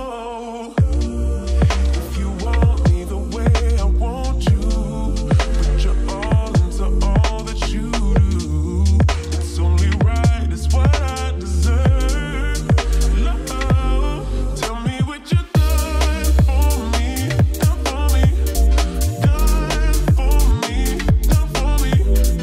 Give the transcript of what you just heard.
If you want me the way I want you, put your all into all that you do. It's only right, it's what I deserve. Love, tell me what you done for me, done for me, done for me, done for me.